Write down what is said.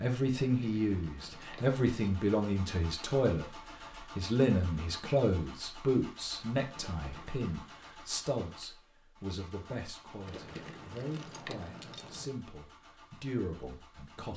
Everything he used, everything belonging to his toilet, his linen, his clothes, boots, necktie, pin, studs, was of the best quality, very quiet, simple, durable and costly.